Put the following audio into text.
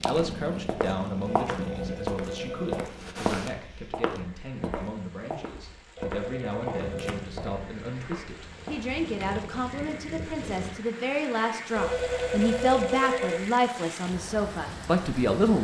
Alice crouched down among the trees as well as she could, for her neck kept getting entangled among the branches, and every now and then she would stop and untwist it. He drank it out of compliment to the princess to the very last drop, and he fell backward lifeless on the sofa. I'd like to be a little